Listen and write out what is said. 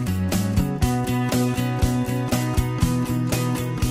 (no speech)